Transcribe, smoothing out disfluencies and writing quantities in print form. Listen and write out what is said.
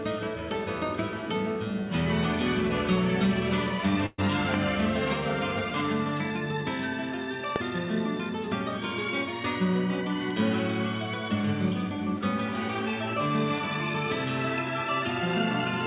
(no speech)